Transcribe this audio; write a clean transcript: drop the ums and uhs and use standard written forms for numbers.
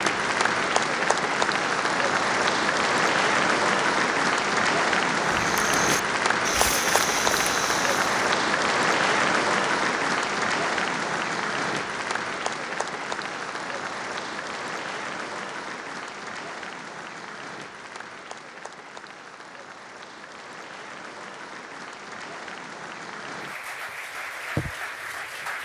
(no speech)